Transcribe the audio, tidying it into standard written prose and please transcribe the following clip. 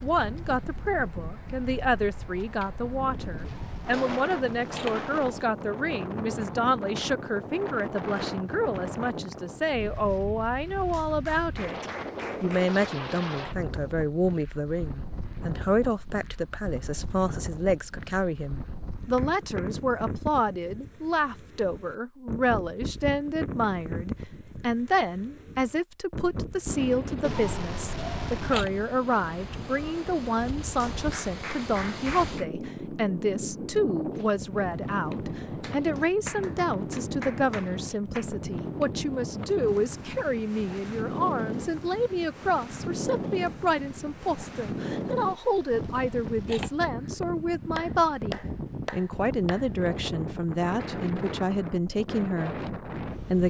One got the prayer book, and the other 3 got the water. And when one of the next-door girls got the ring, Mrs. Donnelly shook her finger at the blushing girl as much as to say, "Oh, I know all about it." You may imagine Dummling thanked her very warmly for the ring, and hurried off back to the palace as fast as his legs could carry him. The letters were applauded, laughed over, relished, and admired. And then, as if to put the seal to the business, the courier arrived, bringing the one Sancho sent to Don Quixote, and this, too, was read out, and it raised some doubts as to the governor's simplicity. "What you must do is carry me in your arms and lay me across or set me upright in some posta, and I'll hold it either with this lance or with my body." In quite another direction from that in which I had been taking her, and the